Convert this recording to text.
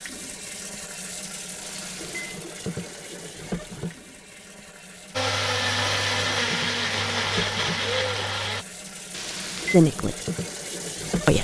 Cynically. Oh yeah.